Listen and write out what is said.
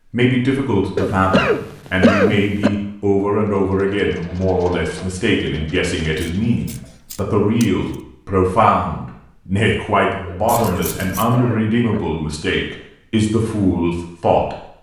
may be difficult to fathom, and we may be over and over again more or less mistaken in guessing at its meaning. But the real, profound, nay, quite bottomless and unredeemable mistake is the fool's thought